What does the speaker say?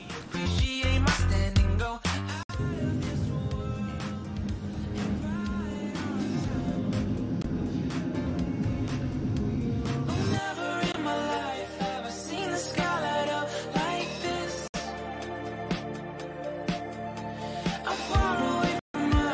(no speech)